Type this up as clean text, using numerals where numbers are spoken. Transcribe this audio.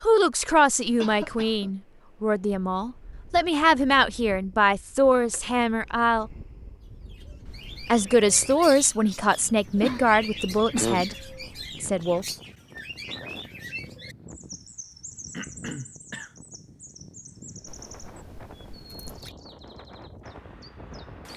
"Who looks cross at you, my queen?" roared the Amal. "Let me have him out here, and by Thor's hammer I'll—" "As good as Thor's when he caught Snake Midgard with the bullock's head," said Wolf.